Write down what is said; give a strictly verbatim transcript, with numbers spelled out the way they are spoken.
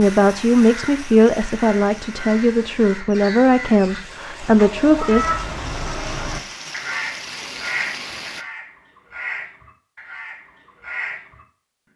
about you makes me feel as if I'd like to tell you the truth whenever I can. And the truth is,